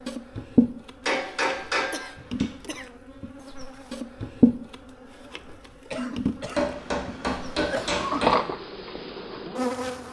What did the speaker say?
(no speech)